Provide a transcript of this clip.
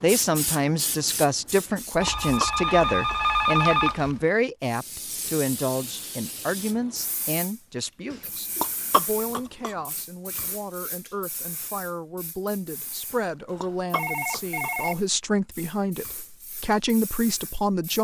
They sometimes discuss different questions together and have become very apt to indulge in arguments and disputes. A boiling chaos in which water and earth and fire were blended, spread over land and sea, all his strength behind it, catching the priest upon the